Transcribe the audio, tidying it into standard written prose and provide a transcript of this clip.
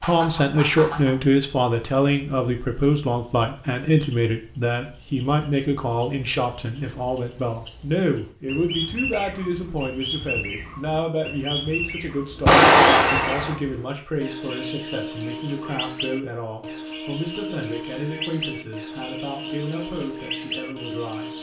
Tom sent a short note to his father telling of the proposed long flight and intimated that he might make a call in Shopton if all went well. "No, it would be too bad to disappoint Mr. Fenwick, now that we have made such a good start." He was also given much praise for his success in making the craft go at all, for Mr. Fenwick and his acquaintances had about given up hope that she ever would rise.